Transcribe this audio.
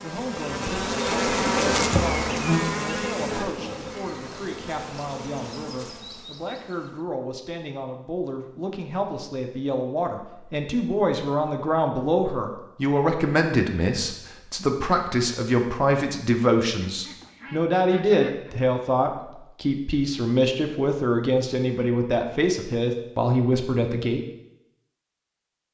The home approached the ford of the creek half a mile beyond the river. The black-haired girl was standing on a boulder looking helplessly at the yellow water, and 2 boys were on the ground below her. You are recommended, miss, to the practice of your private devotions. No doubt he did, Hale thought. Keep peace or mischief with or against anybody with that face of his, while he whispered at the gate.